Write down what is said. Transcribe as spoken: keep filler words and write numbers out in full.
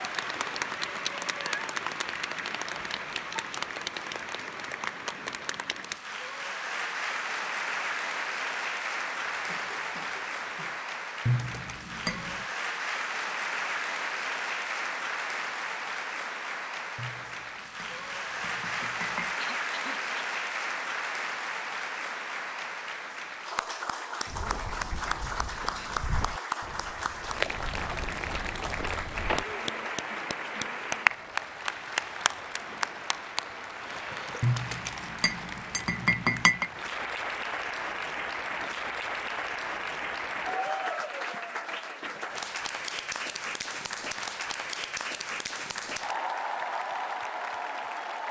(no speech)